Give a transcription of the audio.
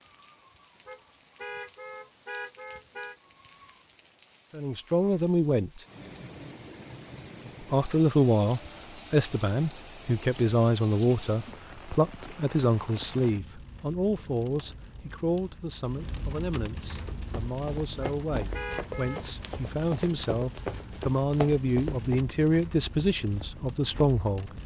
Turning stronger than we went. After a little while, Esteban, who kept his eyes on the water, plucked at his uncle's sleeve. On all fours he crawled to the summit of an eminence a mile or so away, whence he found himself commanding a view of the interior dispositions of the stronghold.